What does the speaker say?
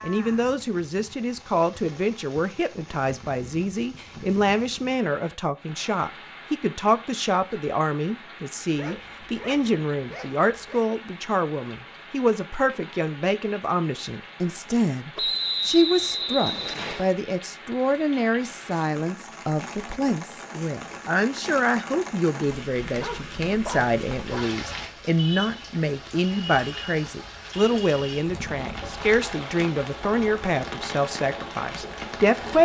and even those who resisted his call to adventure were hypnotized by his easy and lavish manner of talking shop. He could talk the shop of the army, the sea, the engine room, the art school, the charwoman. He was a perfect young Bacon of omniscience. Instead, she was struck by the extraordinary silence of the place. Well, I'm sure I hope you'll do the very best you can, sighed Aunt Louise, and not make anybody crazy. Little Willie in the track scarcely dreamed of a thornier path of self-sacrifice. Deaf